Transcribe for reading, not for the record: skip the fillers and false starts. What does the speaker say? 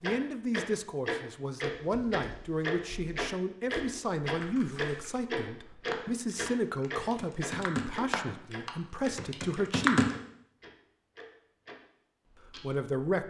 The end of these discourses was that one night during which she had shown every sign of unusual excitement, Mrs. Sinico caught up his hand passionately and pressed it to her cheek. One of the wrecked